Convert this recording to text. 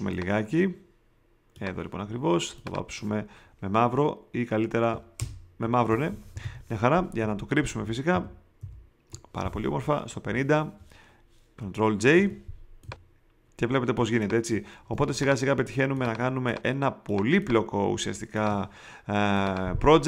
βάψουμε λιγάκι. Εδώ λοιπόν ακριβώς. Θα το βάψουμε με μαύρο ή καλύτερα με μαύρο, ναι. Μια χαρά. Για να το κρύψουμε φυσικά. Πάρα πολύ όμορφα. Στο 50. Ctrl J. Και βλέπετε πώς γίνεται, έτσι. Οπότε σιγά σιγά πετυχαίνουμε να κάνουμε ένα πολύπλοκο ουσιαστικά project.